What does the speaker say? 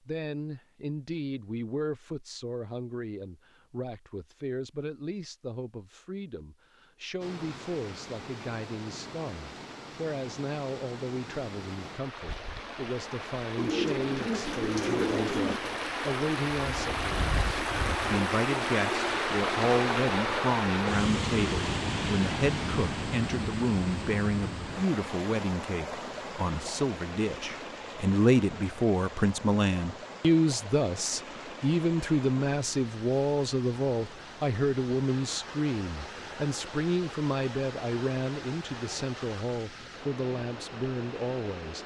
Then, indeed, we were footsore hungry and racked with fears, but at least the hope of freedom shone before us like a guiding star, whereas now, although we traveled in comfort, it was to find shame, exposure, and death awaiting us at last. The invited guests were already thronging around the table when the head cook entered the room bearing a beautiful wedding cake on a silver dish and laid it before Prince Milan. Used thus, even through the massive walls of the vault, I heard a woman scream, and springing from my bed, I ran into the central hall where the lamps burned always.